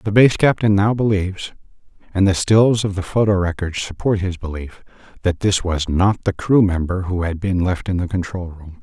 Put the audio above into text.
The base captain now believes, and the stills of the photo records support his belief, that this was not the crew member who had been left in the control room.